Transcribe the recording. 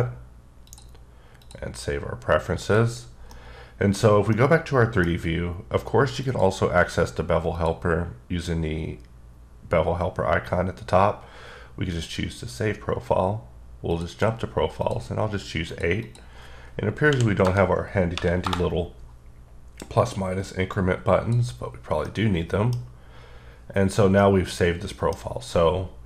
and save our preferences. And so if we go back to our 3D view, of course you can also access the bevel helper using the bevel helper icon at the top. We can just choose to save profile. We'll just jump to profiles and I'll just choose 8. It appears we don't have our handy dandy little plus minus increment buttons, but we probably do need them. And so now we've saved this profile. So